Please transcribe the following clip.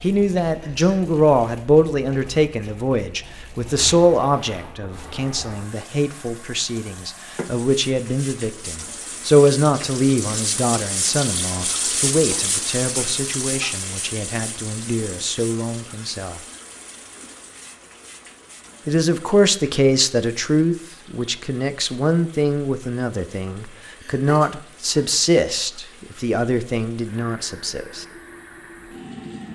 He knew that Joan Garral had boldly undertaken the voyage with the sole object of canceling the hateful proceedings of which he had been the victim, so as not to leave on his daughter and son-in-law the weight of the terrible situation which he had had to endure so long himself. It is of course the case that a truth which connects one thing with another thing could not subsist if the other thing did not subsist.